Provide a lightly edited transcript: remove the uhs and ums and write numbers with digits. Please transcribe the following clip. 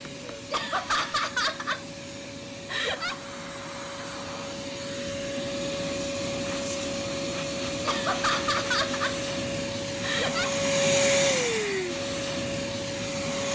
(no speech)